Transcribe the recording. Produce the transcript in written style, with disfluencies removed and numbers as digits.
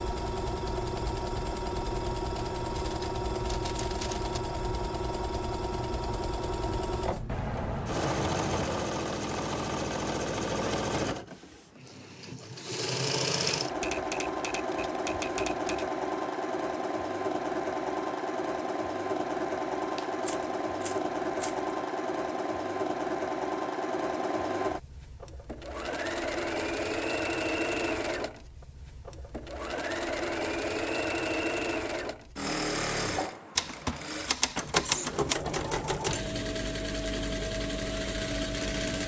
(no speech)